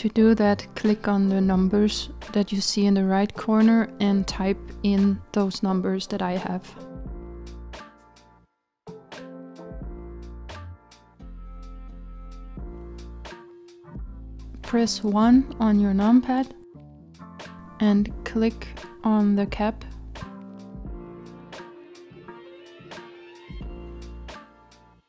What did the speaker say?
To do that, click on the numbers that you see in the right corner and type in those numbers that I have. Press 1 on your numpad and click on the cap.